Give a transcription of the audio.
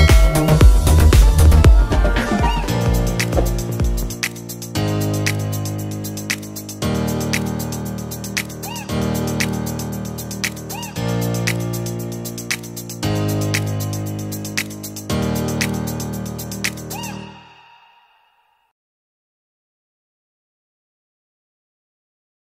(no speech)